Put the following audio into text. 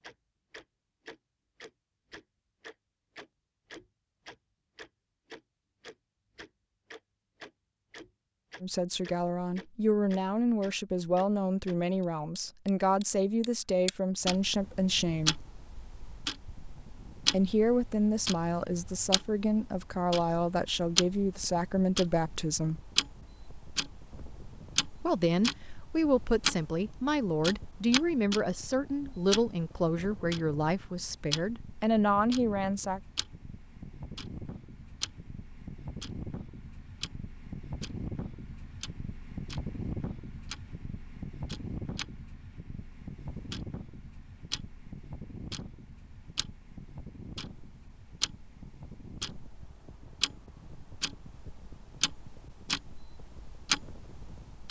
said Sir Galeron, your renown and worship is well known through many realms, and God save you this day from censorship and shame. And here within this mile is the suffragan of Carlisle that shall give you the sacrament of baptism. Well then, we will put simply, my lord, do you remember a certain little enclosure where your life was spared? And anon he ransacked